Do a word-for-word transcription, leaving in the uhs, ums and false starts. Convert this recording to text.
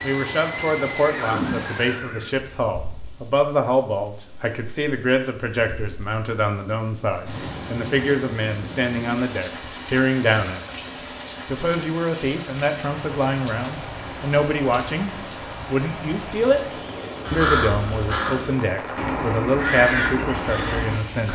We were shoved toward the port locks at the base of the ship's hull. Above the hull bulge, I could see the grids of projectors mounted on the dome side, and the figures of men standing on the deck, peering down at us. Suppose you were a thief and that trunk was lying around, and nobody watching? Wouldn't you steal it? Under the dome was its open deck, with a little cabin superstructure in the center.